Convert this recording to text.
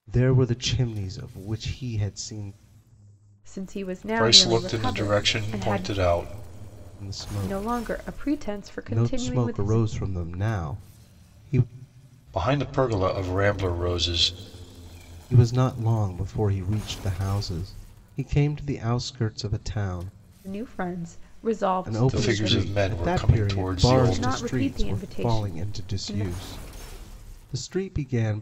There were the chimneys of which he had seen. Since he was now Bryce looked in the direction pointed out. The smoke. No longer a pretense for continuing no smoke arose from them now. Behind the pergola of rambler roses. He was not long before he reached the houses. He came to the outskirts of a town. The new friends resolved to the figures of men were coming towards the old streets were falling into disuse. The street began